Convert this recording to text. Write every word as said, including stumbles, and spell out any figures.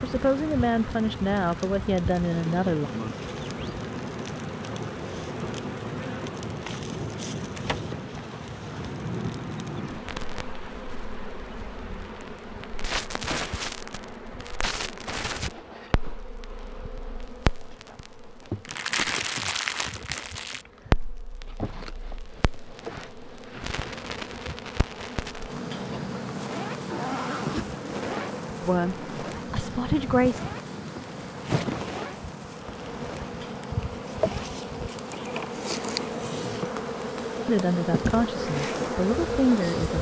Supposing the man punished now for what he had done in another life. Worm. I spotted Grace. Under that consciousness, the little finger is a